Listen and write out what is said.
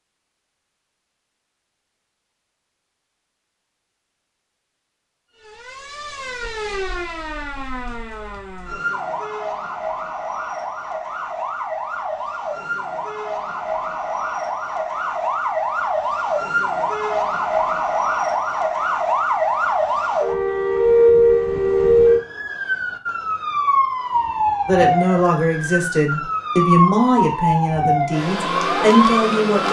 That it no longer existed. Give you my opinion of them deeds and tell you what